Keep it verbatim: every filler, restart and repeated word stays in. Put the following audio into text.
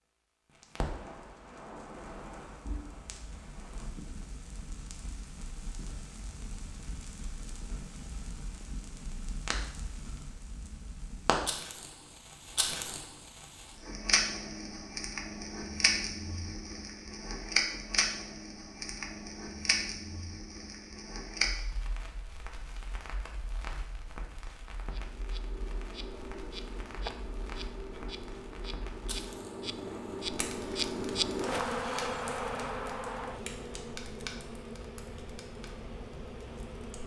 (no speech)